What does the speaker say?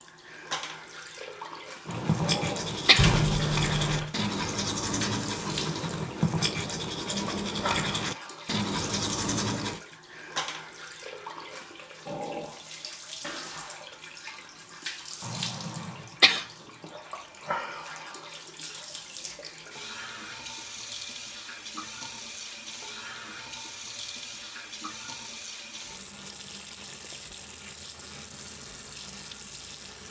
(no speech)